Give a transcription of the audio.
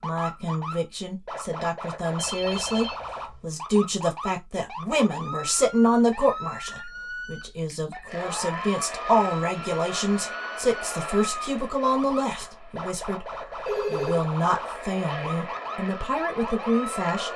My conviction, said Dr. Thumb seriously, was due to the fact that women were sitting on the court-martial, which is, of course, against all regulations. 6, the first cubicle on the left, he whispered. You will not fail me. And the pirate with the green sash